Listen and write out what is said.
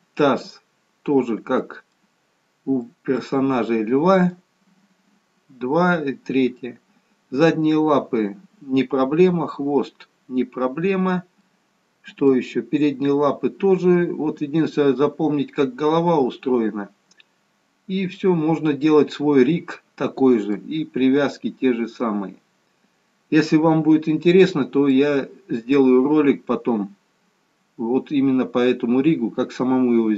таз тоже как у персонажей Лева, 2/3. Задние лапы не проблема, хвост не проблема. Что еще? Передние лапы тоже. Вот единственное запомнить, как голова устроена. И все, можно делать свой риг такой же. И привязки те же самые. Если вам будет интересно, то я сделаю ролик потом. Вот именно по этому ригу, как самому его сделать.